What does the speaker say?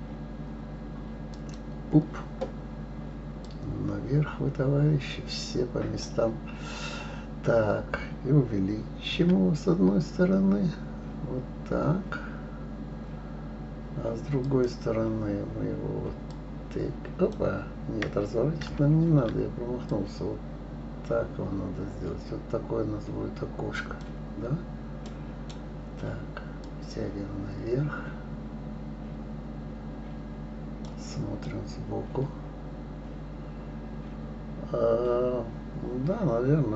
Уп. Наверх вы, товарищи, все по местам. Так, и увеличим его с одной стороны. Вот так. А с другой стороны мы его вот так. Опа. Нет, разворачивать нам не надо, я промахнулся. Вот так его надо сделать. Вот такое у нас будет окошко. Да? Так, втягиваем наверх. Смотрим сбоку. Да, наверное.